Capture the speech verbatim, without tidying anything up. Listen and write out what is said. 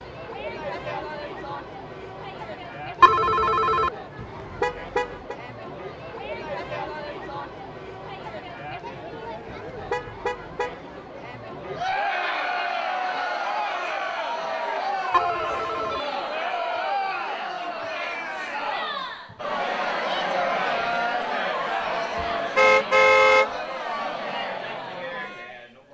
(no speech)